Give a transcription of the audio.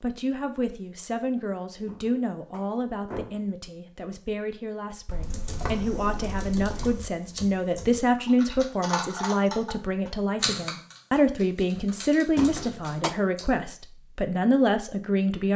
But you have with you 7 girls who do know all about the enmity that was buried here last spring, and who ought to have enough good sense to know that this afternoon's performance is liable to bring it to life again. The latter 3 being considerably mystified at her request, but none the less agreeing to be